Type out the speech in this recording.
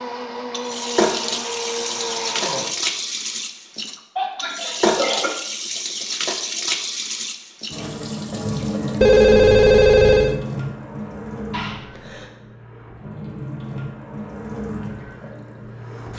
(no speech)